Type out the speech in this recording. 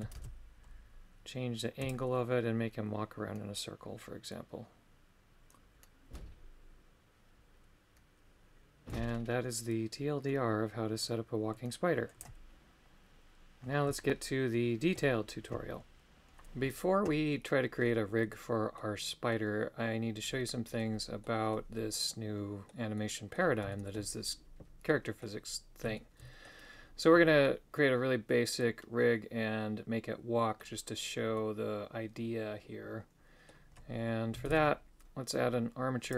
change the angle of it and make him walk around in a circle, for example. And that is the TLDR of how to set up a walking spider. Now let's get to the detailed tutorial. Before we try to create a rig for our spider, I need to show you some things about this new animation paradigm that is this character physics thing. So we're going to create a really basic rig and make it walk just to show the idea here. And for that, let's add an armature